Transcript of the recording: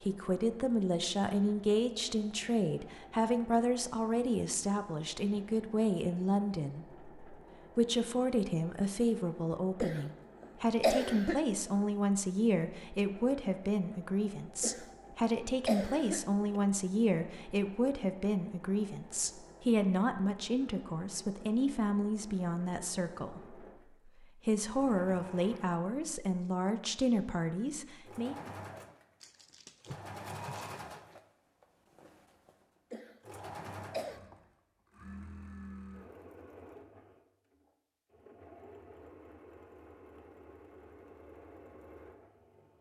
He quitted the militia and engaged in trade, having brothers already established in a good way in London, which afforded him a favorable opening. Had it taken place only once a year, it would have been a grievance. Had it taken place only once a year, it would have been a grievance. He had not much intercourse with any families beyond that circle. His horror of late hours and large dinner parties made